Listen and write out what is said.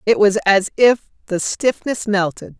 It was as if the stiffness melted.